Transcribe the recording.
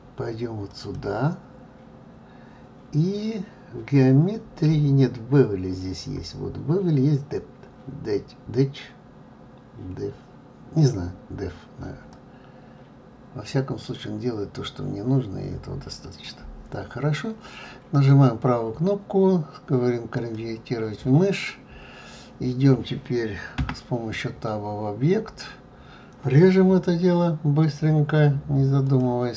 Пойдем вот сюда. И в геометрии нет, в Bevel здесь есть. Вот в Bevel есть def. Не знаю, def, наверное. Во всяком случае, он делает то, что мне нужно, и этого достаточно. Так, хорошо. Нажимаем правую кнопку, говорим конвертировать в мышь. Идем теперь с помощью таба в объект. Режем это дело быстренько, не задумываясь.